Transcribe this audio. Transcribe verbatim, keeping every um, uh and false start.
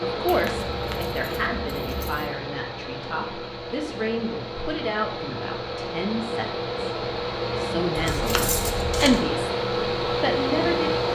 Of course, if there had been any fire in that treetop, this rain would put it out in about ten seconds. So Nan enviously, but never did